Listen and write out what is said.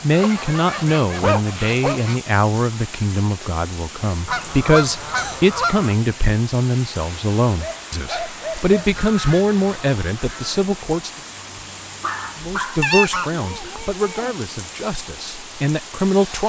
Men cannot know when the day and the hour of the kingdom of God will come, because its coming depends on themselves alone. But it becomes more and more evident that the civil courts are the most diverse grounds, but regardless of justice, and that criminal trials